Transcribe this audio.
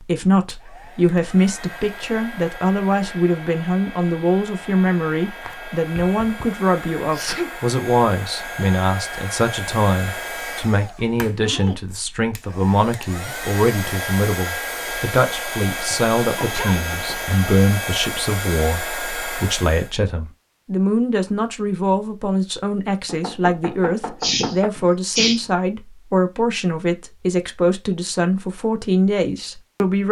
If not, you have missed the picture that otherwise would have been hung on the walls of your memory that no one could rob you of. Was it wise, men asked, at such a time, to make any addition to the strength of a monarchy already too formidable? The Dutch fleet sailed up the Thames and burned the ships of war which lay at Chatham. The moon does not revolve upon its own axis like the earth, therefore the same side, or a portion of it, is exposed to the sun for 14 days. It will be